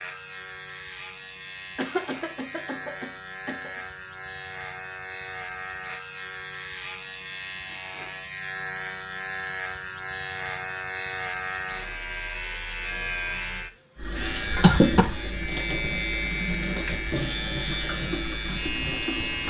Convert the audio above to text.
(no speech)